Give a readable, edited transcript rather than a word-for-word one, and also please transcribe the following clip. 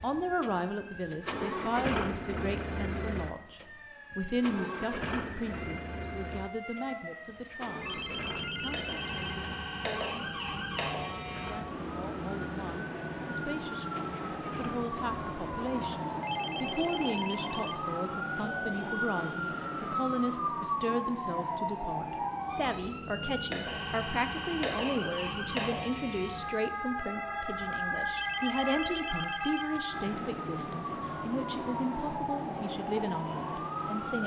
On their arrival at the village they filed into the great central lodge, within whose dusky precincts were gathered the magnates of the tribe. Councils were taking place, and the dancing all at one, the spacious structure could hold half the population. Before the English topsails had sunk beneath the horizon, the colonists bestirred themselves to depart. Savvy, or catchy, are practically the only words which have been introduced straight from Pidgin English. He had entered upon a feverish state of existence in which it was impossible that he should live in Ireland and sing